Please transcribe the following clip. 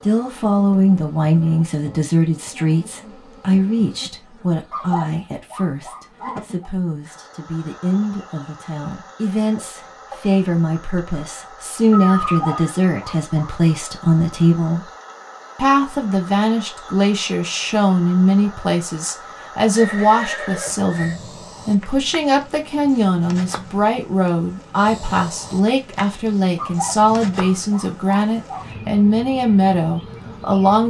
Still following the windings of the deserted streets, I reached what I, at first, supposed to be the end of the town. Events favor my purpose soon after the dessert has been placed on the table. The path of the vanished glacier shone in many places as if washed with silver, and pushing up the cañon on this bright road, I passed lake after lake and solid basins of granite and many a meadow along